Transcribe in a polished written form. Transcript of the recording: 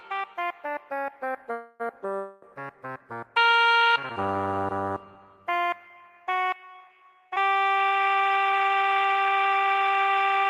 (no speech)